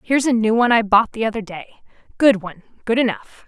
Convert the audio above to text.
Here's a new one I bought the other day. Good one. Good enough.